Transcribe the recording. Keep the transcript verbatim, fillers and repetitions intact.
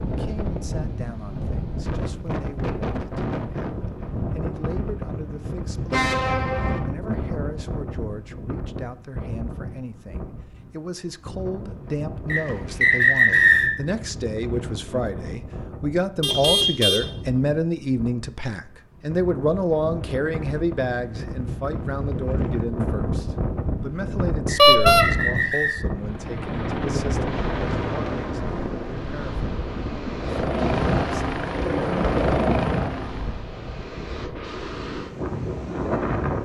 came and sat down on things just when they were wanted to impact, and he labored under the fixed belief that whenever Harris or George reached out their hand for anything, it was his cold, damp nose that they wanted. The next day, which was Friday, we got them all together and met in the evening to pack. And they would run along carrying heavy bags and fight round the door to get in first. But methylated spirit is more wholesome when taken into the system as always